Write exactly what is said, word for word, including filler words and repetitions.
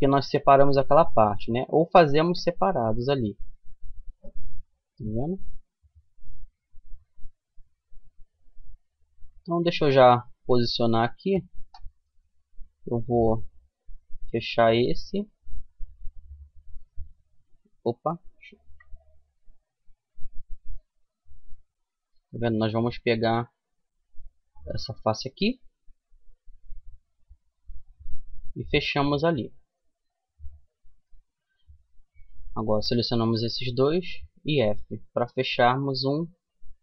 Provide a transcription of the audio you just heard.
porque nós separamos aquela parte, né? Ou fazemos separados ali. Tá vendo? Então deixa eu já posicionar aqui. Eu vou fechar esse. Opa. Tá vendo? Nós vamos pegar essa face aqui e fechamos ali. Agora selecionamos esses dois e F para fecharmos um